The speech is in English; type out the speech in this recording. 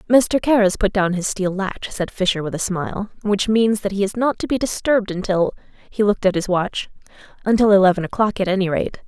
Mr. Karras put down his steel latch, said Fisher with a smile, which means that he is not to be disturbed until... He looked at his watch. Until 11 o'clock at any rate.